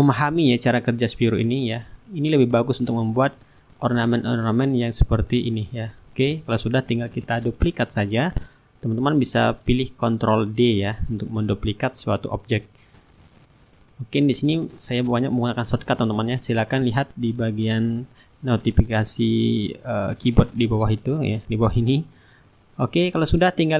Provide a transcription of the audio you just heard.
memahami ya cara kerja Spiro ini ya. Ini lebih bagus untuk membuat ornamen-ornamen yang seperti ini ya. Oke, kalau sudah tinggal kita duplikat saja. Teman-teman bisa pilih Ctrl D ya untuk menduplikat suatu objek. Oke, di sini saya banyak menggunakan shortcut teman-teman ya. Silakan lihat di bagian notifikasi keyboard di bawah itu ya, di bawah ini. Oke, kalau sudah tinggal